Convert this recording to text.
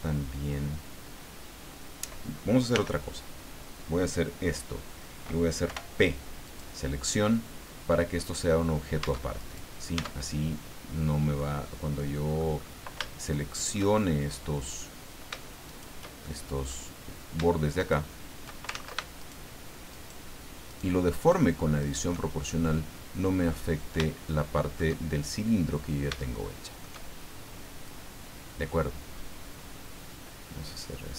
también. Vamos a hacer otra cosa. Voy a hacer esto y voy a hacer P, selección, para que esto sea un objeto aparte, ¿sí? Así no me va, cuando yo seleccione estos bordes de acá y lo deforme con la edición proporcional, no me afecte la parte del cilindro que yo ya tengo hecha. De acuerdo. Vamos a hacer